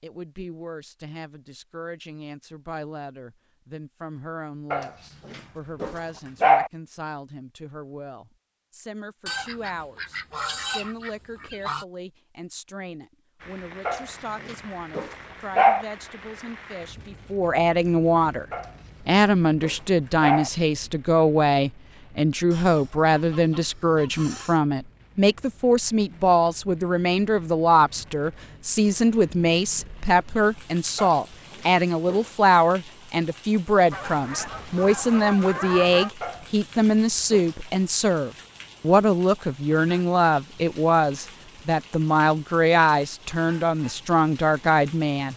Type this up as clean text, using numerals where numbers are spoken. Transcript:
It would be worse to have a discouraging answer by letter than from her own lips, for her presence reconciled him to her will. Simmer for 2 hours. Skim the liquor carefully and strain it. When a richer stock is wanted, fry the vegetables and fish before adding the water. Adam understood Dinah's haste to go away and drew hope rather than discouragement from it. Make the forcemeat balls with the remainder of the lobster, seasoned with mace, pepper, and salt, adding a little flour and a few breadcrumbs. Moisten them with the egg, heat them in the soup, and serve. What a look of yearning love it was that the mild gray eyes turned on the strong dark-eyed man.